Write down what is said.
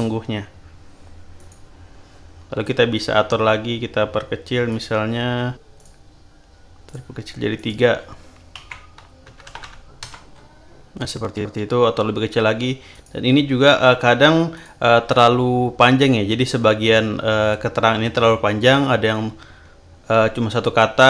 sesungguhnya. Lalu kita bisa atur lagi, kita perkecil misalnya, terperkecil jadi 3. Nah seperti itu, atau lebih kecil lagi. Dan ini juga kadang terlalu panjang ya, jadi sebagian keterangan ini terlalu panjang, ada yang cuma 1 kata,